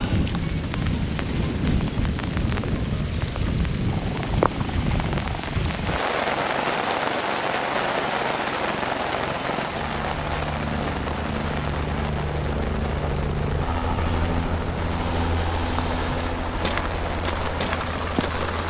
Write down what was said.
(no speech)